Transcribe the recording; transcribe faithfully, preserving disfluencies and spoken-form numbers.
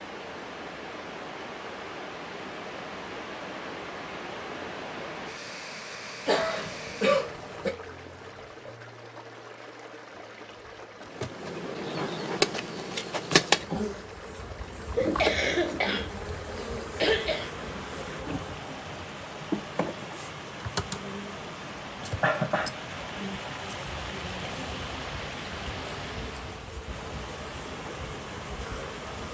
(no speech)